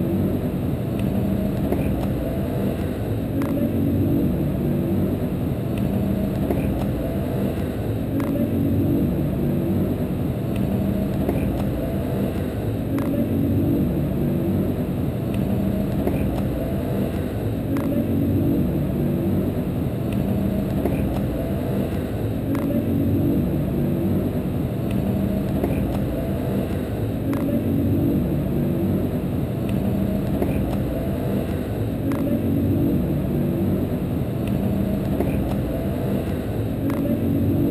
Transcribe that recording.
(no speech)